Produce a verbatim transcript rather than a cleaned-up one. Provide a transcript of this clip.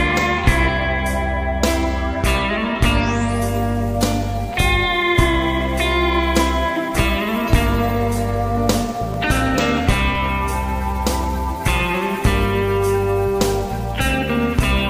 (no speech)